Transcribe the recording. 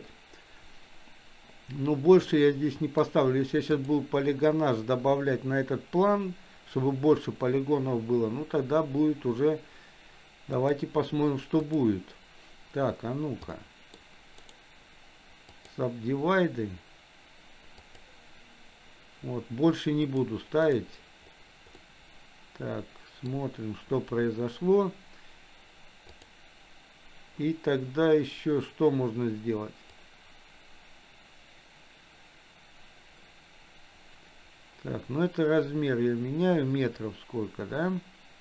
Но больше я здесь не поставлю. Если я сейчас буду полигонаж добавлять на этот план, чтобы больше полигонов было, ну тогда будет уже... Давайте посмотрим, что будет. Так, а ну-ка. Сабдивайды. Вот, больше не буду ставить. Так, смотрим, что произошло. И тогда еще что можно сделать? Так, ну это размер я меняю, метров сколько, да?